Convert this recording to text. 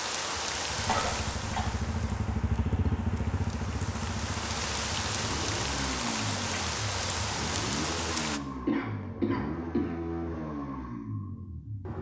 (no speech)